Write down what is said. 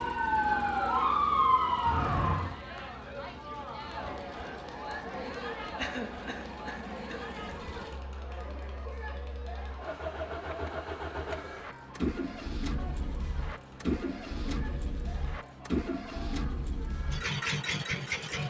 (no speech)